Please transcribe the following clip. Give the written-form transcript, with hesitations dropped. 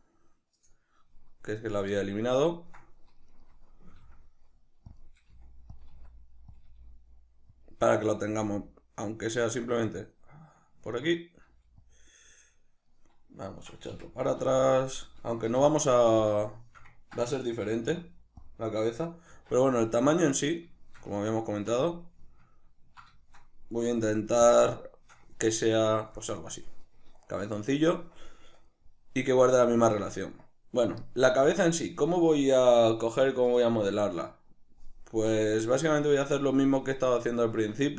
que es que lo había eliminado. Para que lo tengamos, aunque sea simplemente por aquí. Vamos a echarlo para atrás, aunque no vamos a... va a ser diferente la cabeza, pero bueno, el tamaño en sí, como habíamos comentado, voy a intentar que sea pues algo así, cabezoncillo, y que guarde la misma relación. Bueno, la cabeza en sí, ¿cómo voy a coger y cómo voy a modelarla? Pues básicamente voy a hacer lo mismo que he estado haciendo al principio.